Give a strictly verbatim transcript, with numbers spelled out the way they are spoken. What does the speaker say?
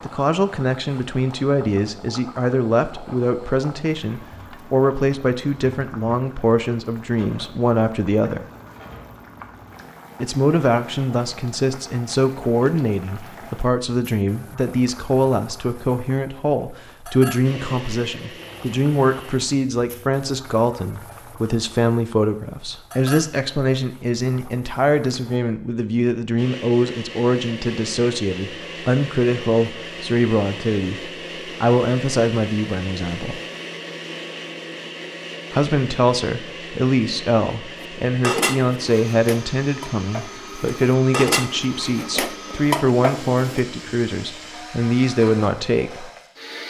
The causal connection between two ideas is either left without presentation or replaced by two different long portions of dreams, one after the other. Its mode of action thus consists in so coordinating the parts of the dream that these coalesce to a coherent whole, to a dream composition. The dream work proceeds like Francis Galton with his family photographs. As this explanation is in entire disagreement with the view that the dream owes its origin to dissociated, uncritical cerebral activity, I will emphasize my view by an example. Husband tells her, Elise L., and her fiancé had intended coming, but could only get some cheap seats, three for one four and fifty cruisers, and these they would not take.